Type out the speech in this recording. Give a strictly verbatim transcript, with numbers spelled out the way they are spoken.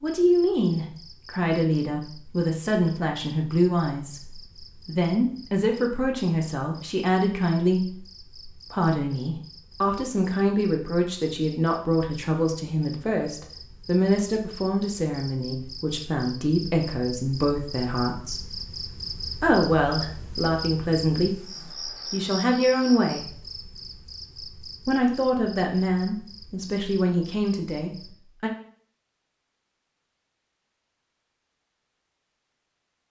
"What do you mean?" cried Alida, with a sudden flash in her blue eyes. Then, as if reproaching herself, she added kindly, "Pardon me." After some kindly reproach that she had not brought her troubles to him at first, the minister performed a ceremony which found deep echoes in both their hearts. "Oh, well," laughing pleasantly, "you shall have your own way." When I thought of that man, especially when he came today, I